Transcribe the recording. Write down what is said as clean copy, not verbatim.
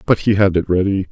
but he had it ready.